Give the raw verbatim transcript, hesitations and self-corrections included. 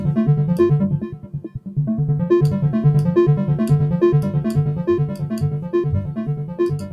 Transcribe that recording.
(no speech)